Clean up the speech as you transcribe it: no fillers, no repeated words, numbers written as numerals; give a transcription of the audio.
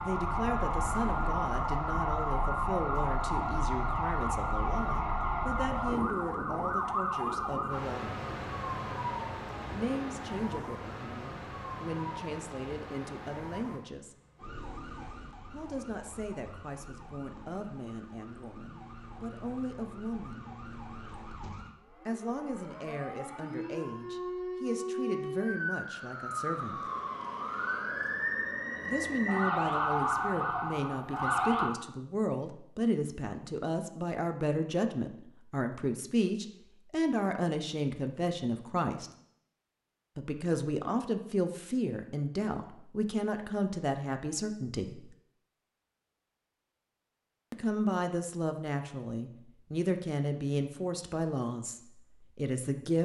They declare that the Son of God did not only fulfill one or two easy requirements of the law, but that he endured all the tortures of the law. Names change over when translated into other languages. Paul does not say that Christ was born of man and woman, but only of woman. As long as an heir is under age, he is treated very much like a servant. This renewal by the Holy Spirit may not be conspicuous to the world, but it is patent to us by our better judgment, our improved speech, and our unashamed confession of Christ. But because we often feel fear and doubt, we cannot come to that happy certainty. Come by this love naturally, neither can it be enforced by laws. It is the gift